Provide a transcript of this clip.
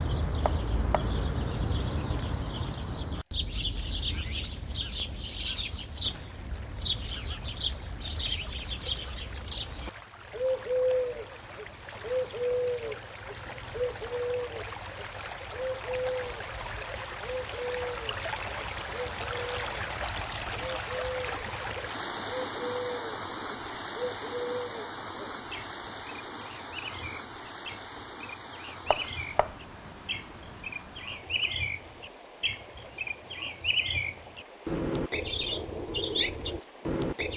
(no speech)